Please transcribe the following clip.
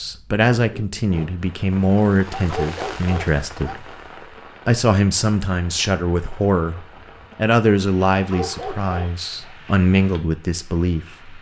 but as I continued, he became more attentive and interested. I saw him sometimes shudder with horror, at others a lively surprise, unmingled with disbelief.